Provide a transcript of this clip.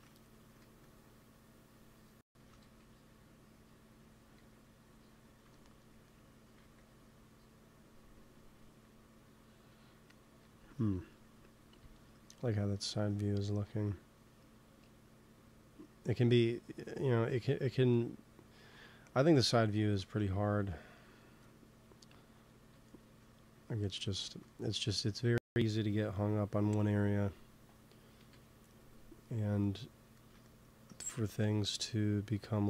I like how that side view is looking. It can be, you know, it can, I think the side view is pretty hard. Like it's very easy to get hung up on one area and for things to become